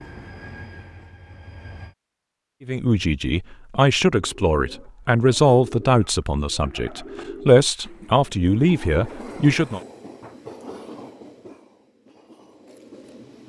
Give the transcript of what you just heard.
Leaving Ujiji, I should explore it and resolve the doubts upon the subject, lest, after you leave here, you should not